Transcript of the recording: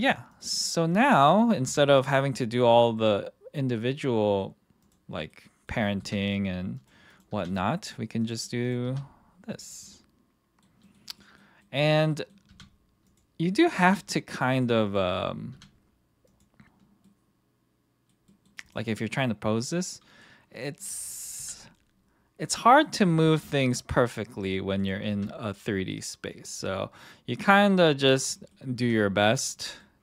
Yeah, so now instead of having to do all the individual like parenting and whatnot, we can just do this. And you do have to kind of like if you're trying to pose this, it's hard to move things perfectly when you're in a 3D space. So you kind of just do your best